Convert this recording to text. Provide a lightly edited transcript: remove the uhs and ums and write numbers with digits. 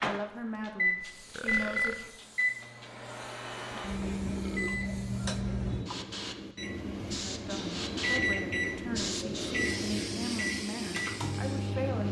I love her madly. She knows it.